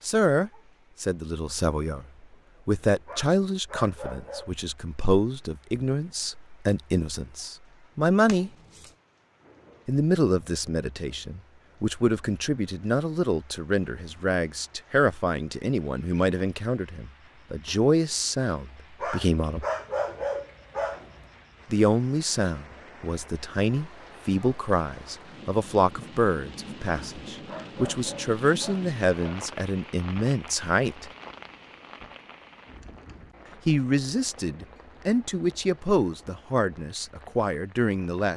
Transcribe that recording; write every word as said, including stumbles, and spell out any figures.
"Sir," said the little Savoyard, with that childish confidence which is composed of ignorance and innocence, "my money." In the middle of this meditation, which would have contributed not a little to render his rags terrifying to anyone who might have encountered him, a joyous sound became audible. The only sound was the tiny, feeble cries of a flock of birds of passage, which was traversing the heavens at an immense height. He resisted, and to which he opposed the hardness acquired during the last